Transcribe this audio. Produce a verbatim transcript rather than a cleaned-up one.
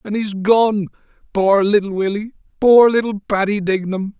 and he's gone. Poor little Willie, poor little Paddy Dignam.